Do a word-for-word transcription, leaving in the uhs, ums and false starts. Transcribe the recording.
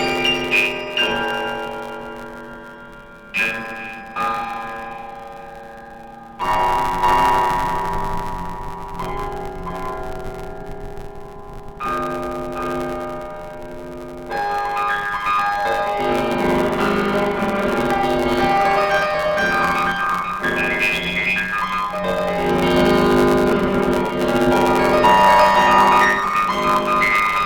(no speech)